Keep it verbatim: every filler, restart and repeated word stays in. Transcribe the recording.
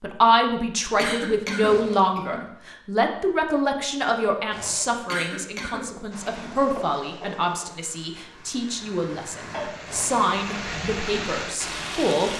but I will be trifled with no longer. Let the recollection of your aunt's sufferings in consequence of her folly and obstinacy teach you a lesson. Sign the papers. Full